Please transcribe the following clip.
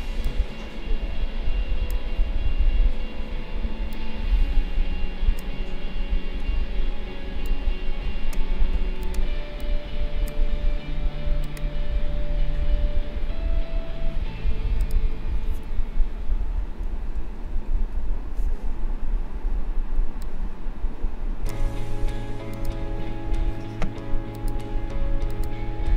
(no speech)